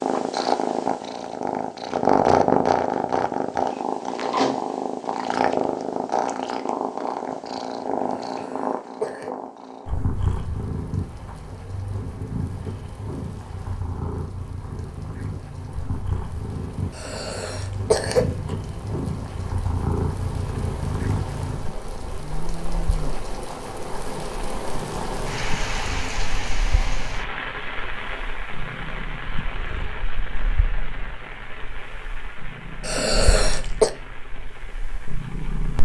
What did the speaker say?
(no speech)